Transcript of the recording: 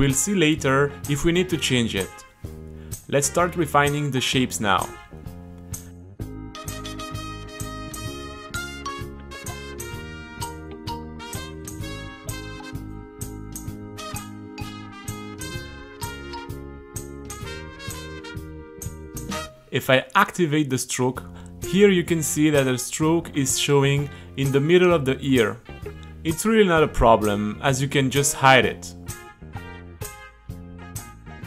We'll see later if we need to change it. Let's start refining the shapes now. If I activate the stroke, here you can see that the stroke is showing in the middle of the ear. It's really not a problem, as you can just hide it.